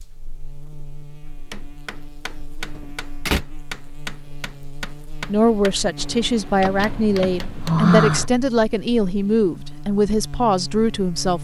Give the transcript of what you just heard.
Nor were such tissues by Arachne laid, and that extended like an eel he moved, and with his paws drew to himself